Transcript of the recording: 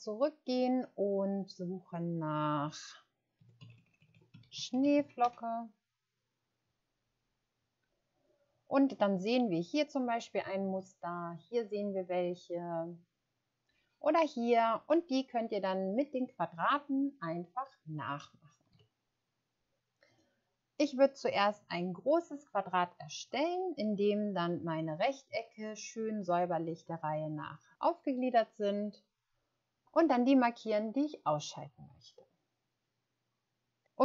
zurückgehen und suchen nach Schneeflocke. Und dann sehen wir hier zum Beispiel ein Muster, hier sehen wir welche oder hier, und die könnt ihr dann mit den Quadraten einfach nachmachen. Ich würde zuerst ein großes Quadrat erstellen, in dem dann meine Rechtecke schön säuberlich der Reihe nach aufgegliedert sind, und dann die markieren, die ich ausschalten möchte.